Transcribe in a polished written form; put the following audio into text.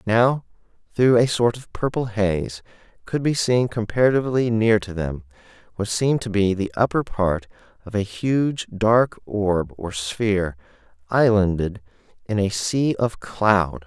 Now, through a sort of purple haze, could be seen comparatively near to them what seemed to be the upper part of a huge dark orb or sphere, islanded in a sea of cloud.